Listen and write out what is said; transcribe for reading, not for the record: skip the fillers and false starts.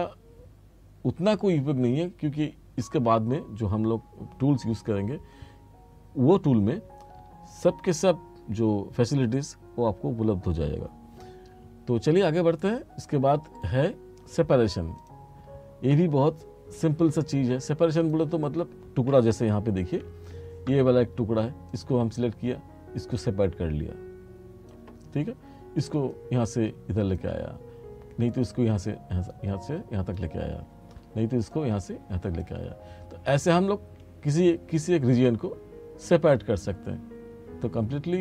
उतना कोई इफेक्ट नहीं है, क्योंकि इसके बाद में जो हम लोग टूल्स यूज़ करेंगे वो टूल में सब के सब जो फैसिलिटीज़ वो आपको उपलब्ध हो जाएगा। तो चलिए आगे बढ़ते हैं। इसके बाद है सेपरेशन। ये भी बहुत सिंपल सा चीज़ है। सेपरेशन बोले तो मतलब टुकड़ा, जैसे यहाँ पे देखिए ये वाला एक टुकड़ा है, इसको हम सिलेक्ट किया, इसको सेपरेट कर लिया, ठीक है। इसको यहाँ से इधर लेके आया, नहीं तो इसको यहाँ से यहाँ तक लेके आया, नहीं तो इसको यहाँ से यहाँ तक लेके आया। तो ऐसे हम लोग किसी एक रीजन को सेपरेट कर सकते हैं। तो कम्प्लीटली